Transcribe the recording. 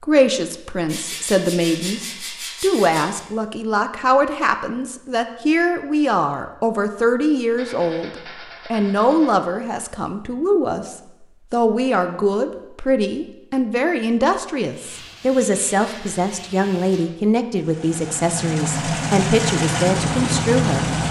"Gracious Prince," said the maidens, "do ask Lucky Luck how it happens that here we are, over 30 years old, and no lover has come to woo us, though we are good, pretty, and very industrious." There was a self-possessed young lady connected with these accessories, and Pitcher was there to construe her.